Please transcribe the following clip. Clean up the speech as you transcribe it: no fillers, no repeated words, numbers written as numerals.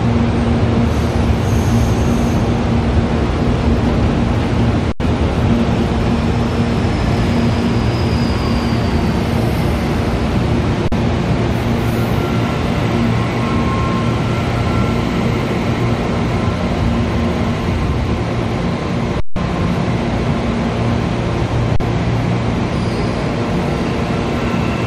(no speech)